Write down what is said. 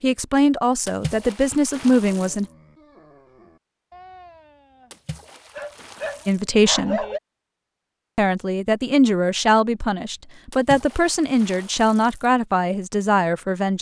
He explained also that the business of moving was an invitation. Apparently, that the injurer shall be punished, but that the person injured shall not gratify his desire for vengeance.